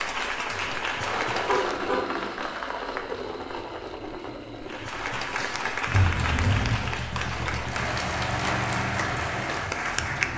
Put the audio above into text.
(no speech)